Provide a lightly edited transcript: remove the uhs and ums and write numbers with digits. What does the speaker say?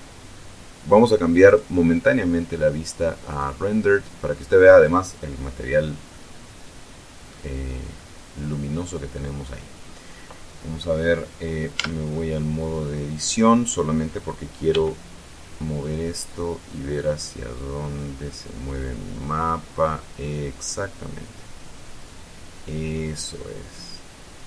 Vamos a cambiar momentáneamente la vista a rendered para que usted vea además el material luminoso que tenemos ahí. Vamos a ver, me voy al modo de edición solamente porque quiero mover esto y ver hacia dónde se mueve mi mapa exactamente. Eso es.